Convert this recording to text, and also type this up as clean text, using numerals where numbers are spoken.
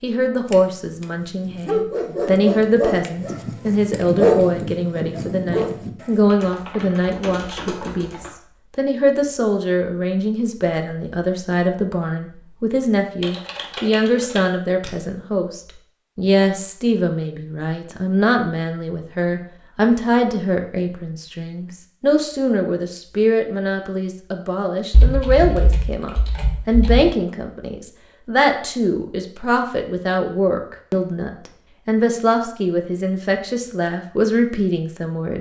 He heard the horses munching hay. Then he heard the peasant and his elder boy getting ready for the night, and going off for the night watch with the beasts. Then he heard the soldier arranging his bed on the other side of the barn, with his nephew, the younger son of their peasant host. "Yes, Stiva may be right. I'm not manly with her. I'm tied to her apron strings." No sooner were the spirit monopolies abolished than the railways came up, and banking companies. That, too, is profit without work. And Veslovsky, with his infectious laugh, was repeating some words.